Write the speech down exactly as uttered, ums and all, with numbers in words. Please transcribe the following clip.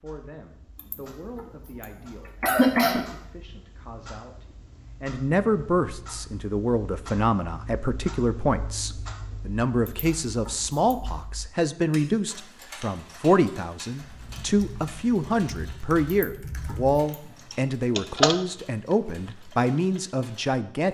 For them, the world of the ideal has sufficient causality and never bursts into the world of phenomena at particular points. The number of cases of smallpox has been reduced from forty thousand to a few hundred per year. Wall, and they were closed and opened by means of gigantic